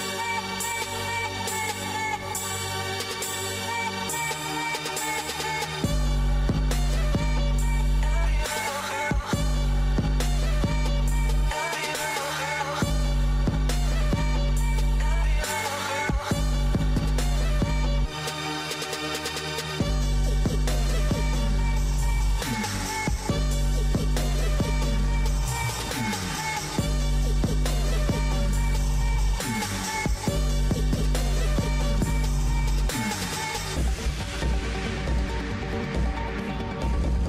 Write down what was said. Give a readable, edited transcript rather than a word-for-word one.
(no speech)